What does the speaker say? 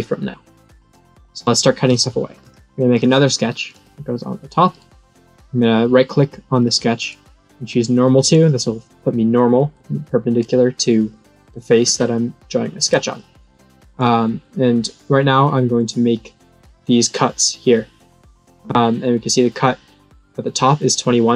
from now. So let's start cutting stuff away. I'm going to make another sketch that goes on the top. I'm going to right click on the sketch and choose normal to. This will put me normal, perpendicular to the face that I'm drawing a sketch on. And right now I'm going to make these cuts here. And we can see the cut at the top is 21.